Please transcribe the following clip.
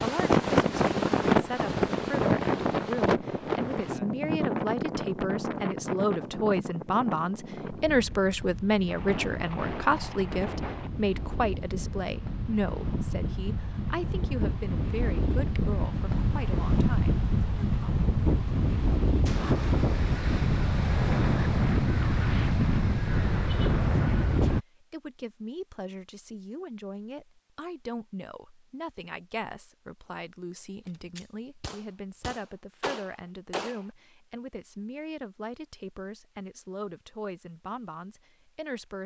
A large Christmas tree had been set up at the further end of the room, and with its myriad of lighted tapers, and its load of toys and bonbons, interspersed with many a richer and more costly gift, made quite a display. "No," said he, "I think you have been a very good girl for quite a long time." "It would give me pleasure to see you enjoying it." "I don't know. Nothing, I guess," replied Lucy indignantly. It had been set up at the further end of the room, and with its myriad of lighted tapers, and its load of toys and bonbons, interspersed